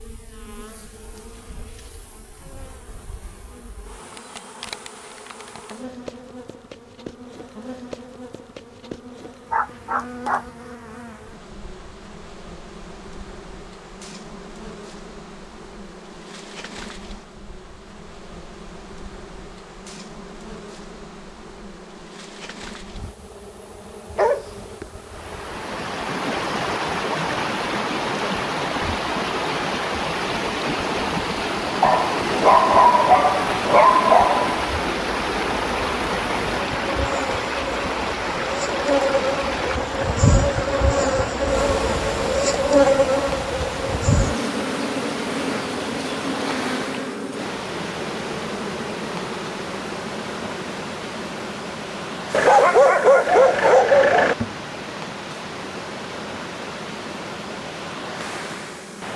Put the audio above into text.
(no speech)